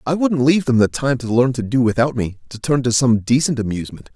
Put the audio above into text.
I wouldn't leave them the time to learn to do without me, to turn to some decent amusement.